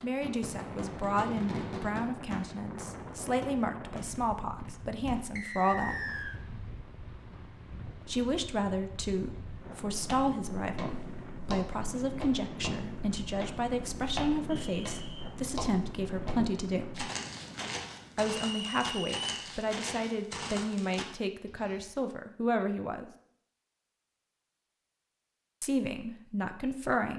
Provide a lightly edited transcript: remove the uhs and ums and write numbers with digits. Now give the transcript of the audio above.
Mary Doucette was broad and brown of countenance, slightly marked by smallpox, but handsome for all that. She wished rather to forestall his arrival by a process of conjecture, and to judge by the expression of her face, this attempt gave her plenty to do. I was only half awake, but I decided that he might take the cutter's silver, whoever he was. Receiving, not conferring,